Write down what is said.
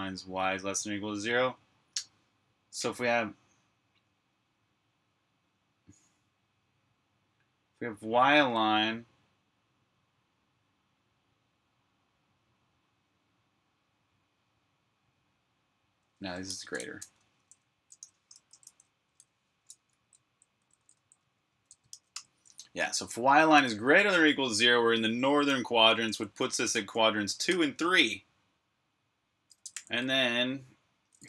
times y is less than or equal to 0. So if we have y align now this is greater. Yeah, so if y align is greater than or equal to 0, we're in the northern quadrants, which puts us at quadrants 2 and 3. And then